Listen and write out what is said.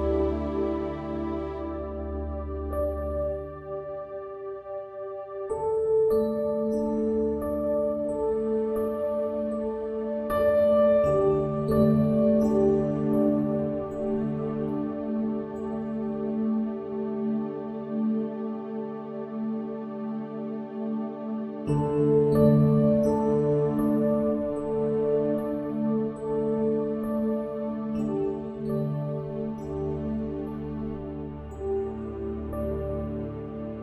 (no speech)